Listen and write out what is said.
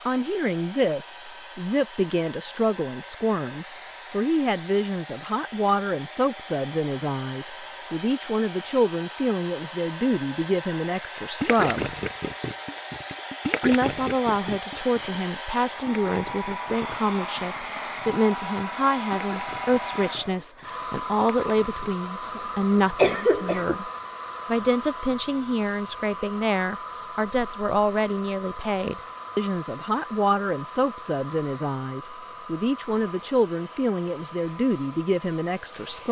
On hearing this, Zip began to struggle and squirm, for he had visions of hot water and soap suds in his eyes, with each one of the children feeling it was their duty to give him an extra scrub. He must not allow her to torture him past endurance with her frank comradeship that meant to him high heaven, earth's richness, and all that lay between, and nothing to her. By dint of pinching here and scraping there, our debts were already nearly paid. Visions of hot water and soap suds in his eyes, with each one of the children feeling it was their duty to give him an extra scrub.